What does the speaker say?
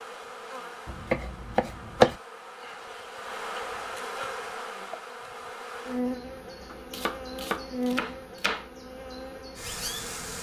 (no speech)